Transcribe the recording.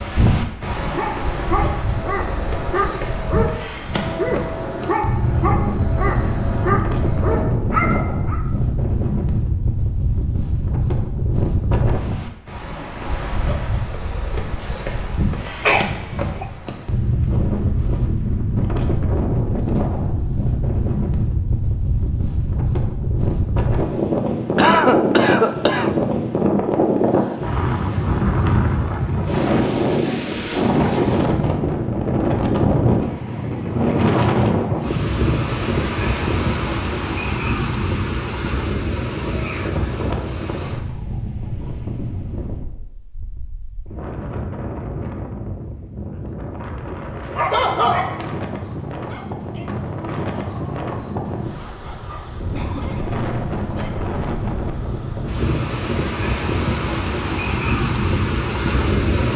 (no speech)